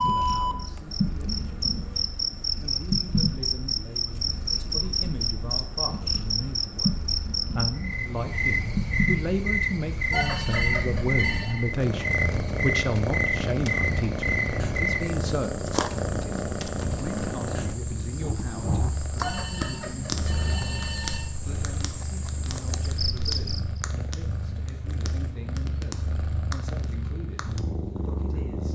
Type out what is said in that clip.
for the house. And we live for the image of our Father in His world. And, like Him, we labour to make for ourselves a worthy habitation, which shall not shame our teacher. This being so, he continued, may I ask you, if it is in your power, to grant me with the necessary alms, so that I may cease to be an object of aversion and bitterness to every living thing and person, myself included. For it is,